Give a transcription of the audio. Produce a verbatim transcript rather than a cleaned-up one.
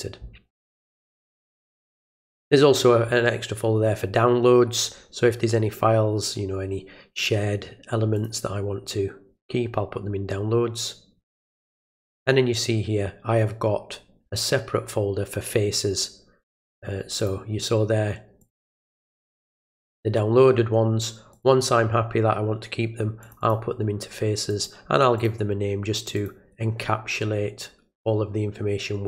There's also an extra folder there for downloads. So if there's any files, you know, any shared elements that I want to keep, I'll put them in downloads. And then you see here, I have got a separate folder for faces. Uh, so you saw there the downloaded ones. Once I'm happy that I want to keep them, I'll put them into faces and I'll give them a name just to encapsulate all of the information